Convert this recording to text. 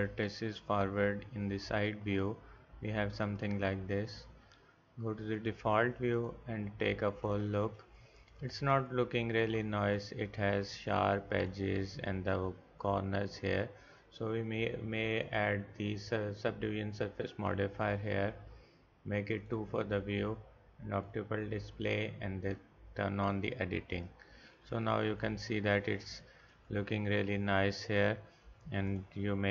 vertices forward in the side view, we have something like this. Go to the default view and take a full look. It's not looking really nice. It has sharp edges and the corners here, so we may add the subdivision surface modifier here, make it 2 for the view and optical display, and then turn on the editing. So now you can see that it's looking really nice here, and you may